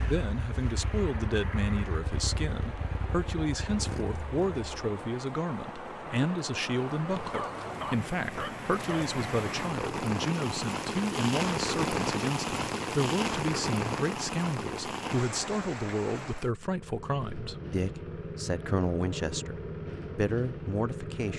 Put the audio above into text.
Then, having despoiled the dead man-eater of his skin, Hercules henceforth wore this trophy as a garment, and as a shield and buckler. In fact, Hercules was but a child when Juno sent 2 enormous serpents against him. There were to be seen great scoundrels who had startled the world with their frightful crimes. "Dick," said Colonel Winchester, "bitter mortification